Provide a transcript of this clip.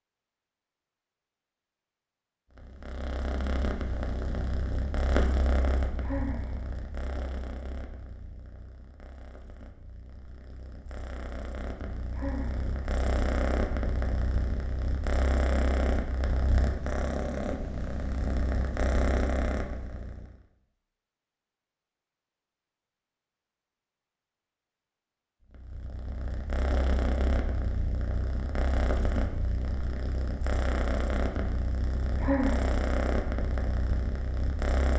(no speech)